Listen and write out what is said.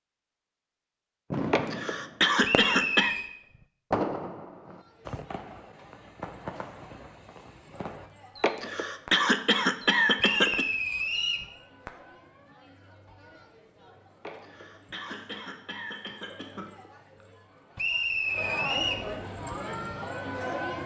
(no speech)